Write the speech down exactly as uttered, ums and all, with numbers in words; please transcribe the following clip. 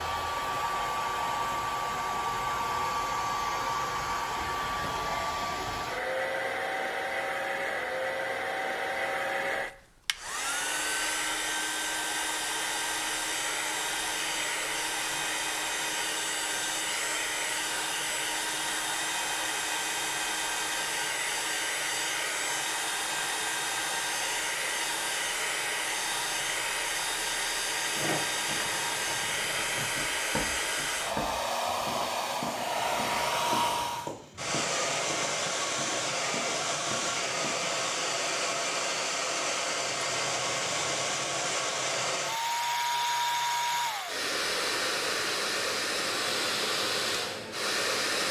(no speech)